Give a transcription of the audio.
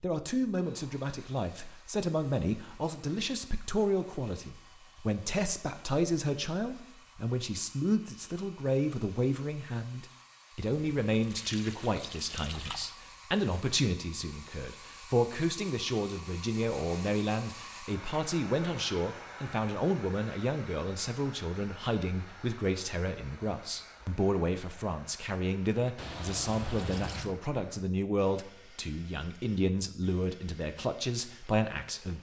There are 2 moments of dramatic life, set among many, of delicious pictorial quality: when Tess baptizes her child, and when she smooths its little grave with a wavering hand. It only remained to requite this kindness, and an opportunity soon occurred, for coasting the shores of Virginia or Maryland, a party went on shore and found an old woman, a young girl, and several children hiding with great terror in the grass, and bore away for France, carrying thither, as a sample of the natural products of the New World, 2 young Indians lured into their clutches by an act of